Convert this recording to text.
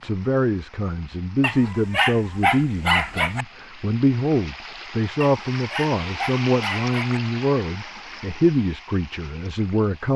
of various kinds, and busied themselves with eating with them, when behold, they saw from afar, somewhat lying in the road, a hideous creature, as it were a